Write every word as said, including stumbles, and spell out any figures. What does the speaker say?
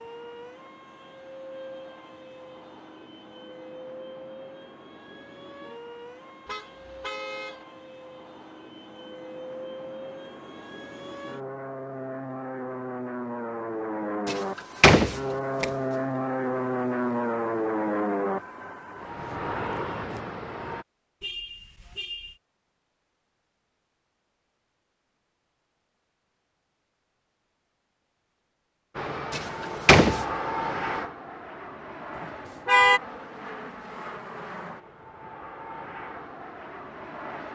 (no speech)